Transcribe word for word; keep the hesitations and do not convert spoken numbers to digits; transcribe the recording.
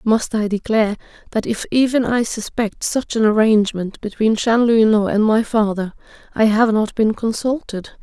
Must I declare that if even I suspect such an arrangement between Shanlu Yunlong and my father, I have not been consulted,